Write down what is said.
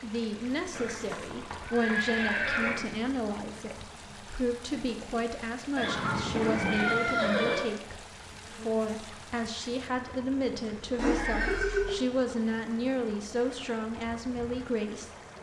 The necessary, when Janet came to analyze it, proved to be quite as much as she was able to undertake, for, as she had admitted to herself, she was not nearly so strong as Milly Grace.